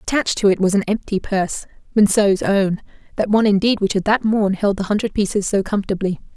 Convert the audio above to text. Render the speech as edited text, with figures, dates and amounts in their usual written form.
Attached to it was an empty purse, Monceux's own, that one indeed which at that morn held the 100 pieces so comfortably.